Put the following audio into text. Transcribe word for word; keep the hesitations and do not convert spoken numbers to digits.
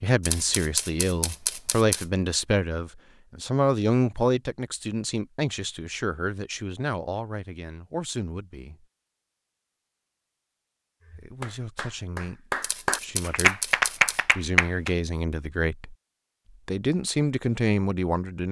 She had been seriously ill. Her life had been despaired of, and somehow the young Polytechnic student seemed anxious to assure her that she was now all right again, or soon would be. "It was your touching me," she muttered, resuming her gazing into the grate. They didn't seem to contain what he wanted to